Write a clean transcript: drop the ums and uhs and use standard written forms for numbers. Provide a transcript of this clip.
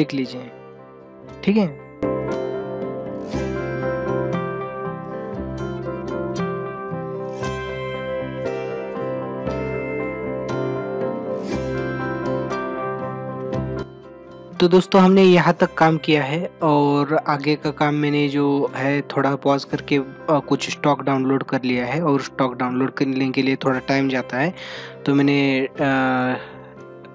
लिख लीजिए, ठीक है। तो दोस्तों हमने यहाँ तक काम किया है और आगे का काम मैंने जो है थोड़ा पॉज करके कुछ स्टॉक डाउनलोड कर लिया है, और स्टॉक डाउनलोड करने के लिए थोड़ा टाइम जाता है, तो मैंने